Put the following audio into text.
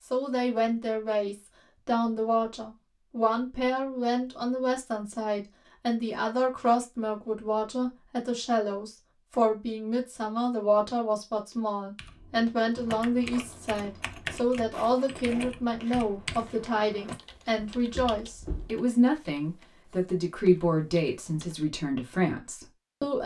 So they went their ways down the water. One pair went on the western side, and the other crossed Mirkwood Water at the shallows, for being midsummer the water was but small, and went along the east side, so that all the kindred might know of the tidings, and rejoice. It was nothing that the decree bore date since his return to France.